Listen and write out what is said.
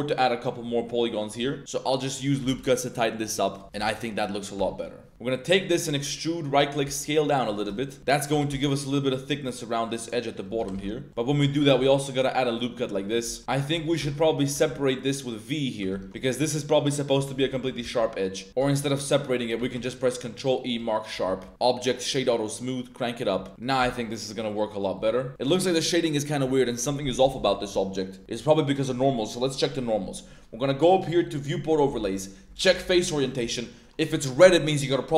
to add a couple more polygons here. So I'll just use loop cuts to tighten this up, and I think that looks a lot better. We're going to take this and extrude, right click, scale down a little bit. That's going to give us a little bit of thickness around this edge at the bottom here. But when we do that, we also got to add a loop cut like this. I think we should probably separate this with V here, because this is probably supposed to be a completely sharp edge. Or instead of separating it, we can just press Ctrl E, mark sharp, object, shade auto smooth, crank it up. Now I think this is going to work a lot better. It looks like the shading is kind of weird and something is off about this object. It's probably because of normals, so let's check the normals. We're going to go up here to viewport overlays, check face orientation. If it's red, it means you got a problem.